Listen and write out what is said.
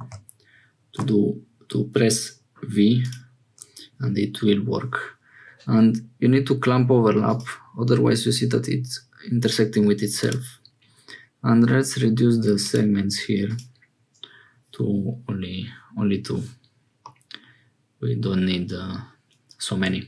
to press V, and it will work. And you need to clamp overlap, otherwise you see that it's intersecting with itself. And let's reduce the segments here to only 2. We don't need so many.